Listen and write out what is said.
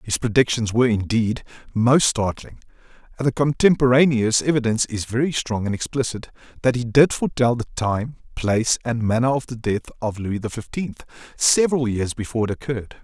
His predictions were indeed most startling, and the contemporaneous evidence is very strong and explicit that he did foretell the time, place and manner of the death of Louis XV several years before it occurred.